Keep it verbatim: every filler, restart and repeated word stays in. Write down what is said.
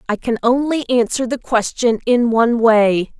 I can only answer the question in one way.